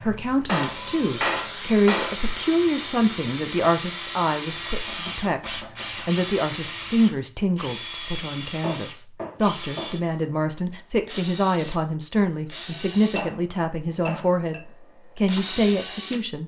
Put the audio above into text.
Her countenance, too, carried a peculiar something that the artist's eye was quick to detect, and that the artist's fingers tingled to put on canvas. "Doctor," demanded Marston, fixing his eye upon him sternly, and significantly tapping his own forehead, "can you stay execution?"